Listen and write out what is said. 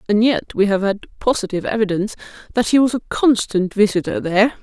and yet we have had positive evidence that he was a constant visitor there.